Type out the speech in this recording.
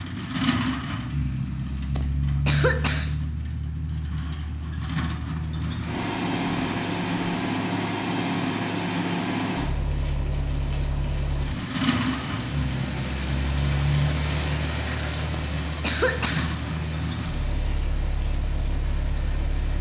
(no speech)